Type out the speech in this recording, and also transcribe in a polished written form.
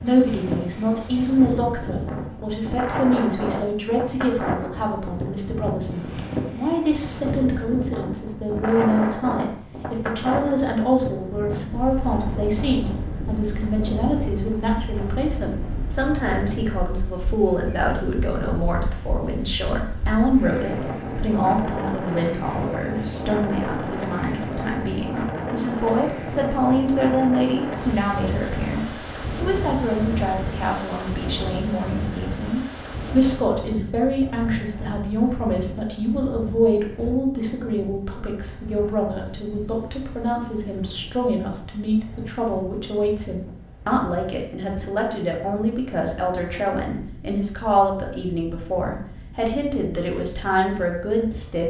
Nobody knows, not even the doctor, what effect the news we so dread to give him will have upon Mr. Brotherson. Why this second coincidence if there were no tie, if the travellers and Oswald were as far apart as they seemed, and as conventionalities would naturally place them? Sometimes he called himself a fool and vowed he would go no more to the Four Winds shore. Alan wrote it, putting all the thought of Lynn Oliver sternly out of his mind for the time being. Mrs. Boyd, said Pauline to their landlady, who now made her appearance, who is that girl who drives the cows along the beach lane mornings and evenings? Miss Scott is very anxious to have your promise that you will avoid all disagreeable topics with your brother until the doctor pronounces him strong enough to meet the trouble which awaits him. Not like it, and had selected it only because Elder Trowan, in his call the evening before, had hinted that it was time for a good stiff